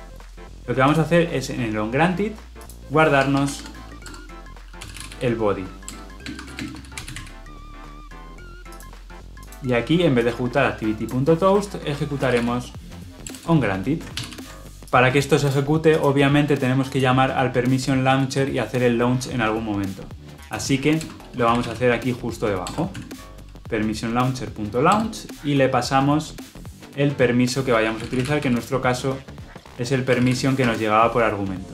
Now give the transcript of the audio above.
lo que vamos a hacer es en el onGranted guardarnos el body. Y aquí, en vez de ejecutar activity.toast, ejecutaremos onGranted. Para que esto se ejecute, obviamente tenemos que llamar al permission launcher y hacer el launch en algún momento. Así que lo vamos a hacer aquí justo debajo. Permission launcher.launch y le pasamos el permiso que vayamos a utilizar, que en nuestro caso es el permission que nos llegaba por argumento.